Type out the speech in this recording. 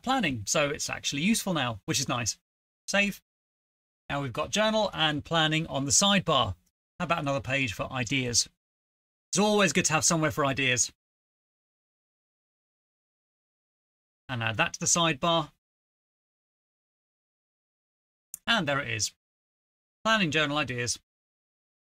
planning. So it's actually useful now, which is nice. Save. Now we've got journal and planning on the sidebar. How about another page for ideas? It's always good to have somewhere for ideas. And add that to the sidebar. And there it is. Planning journal ideas.